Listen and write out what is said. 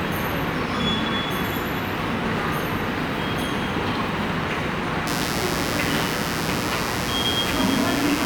(no speech)